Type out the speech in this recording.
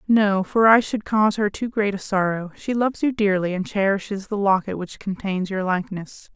No, for I should cause her too great a sorrow. She loves you dearly, and cherishes the locket which contains your likeness.